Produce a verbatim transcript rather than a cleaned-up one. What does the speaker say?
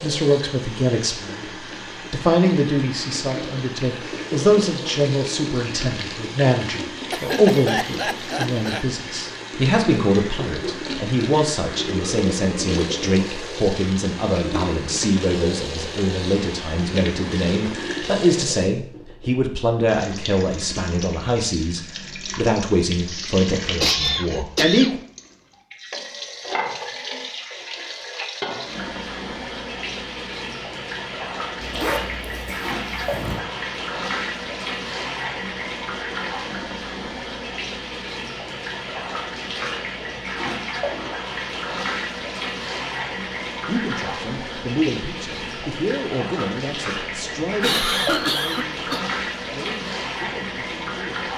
Mister Rokesmith again explained, defining the duties he sought to undertake as those of the general superintendent or manager or overlooker in running business. He has been called a pirate, and he was such in the same sense in which Drake, Hawkins, and other valiant sea rovers of his own and later times merited the name. That is to say, he would plunder and kill a Spaniard on the high seas without waiting for a declaration of war. And he... You can trust him, the moving picture, if hero or villain with accident, striving.